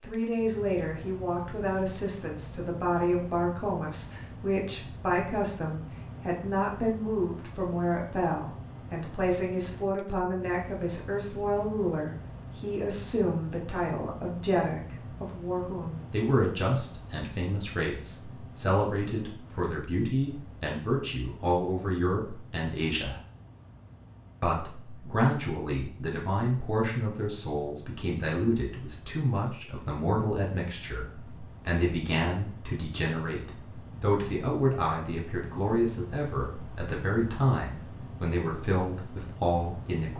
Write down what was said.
3 days later, he walked without assistance to the body of Bar Comas, which, by custom, had not been moved from where it fell, and placing his foot upon the neck of his erstwhile ruler, he assumed the title of Jeddak of Warhun. They were a just and famous race, celebrated for their beauty and virtue all over Europe and Asia. But gradually, the divine portion of their souls became diluted with too much of the mortal admixture, and they began to degenerate, though to the outward eye they appeared glorious as ever at the very time when they were filled with all iniquity.